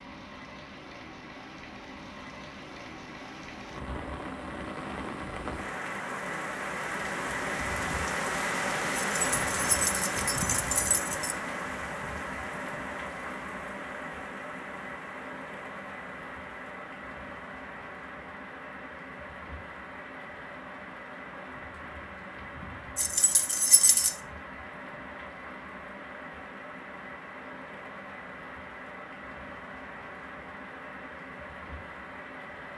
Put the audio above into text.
(no speech)